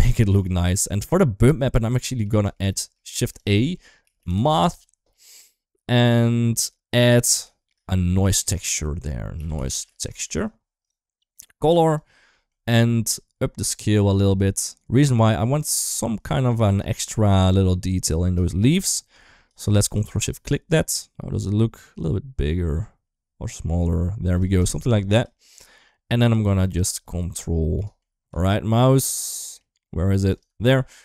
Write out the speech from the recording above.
make it look nice. And for the bump map, I'm actually gonna add Shift A, Math, and add a noise texture there. Noise texture, color, and up the scale a little bit. Reason why I want some kind of an extra little detail in those leaves. So let's Ctrl-Shift click that. How does it look? A little bit bigger or smaller. There we go, something like that. And then I'm gonna just Control right mouse. Where is it? There.